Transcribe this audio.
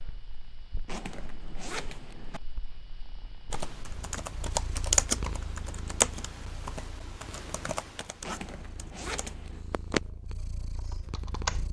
(no speech)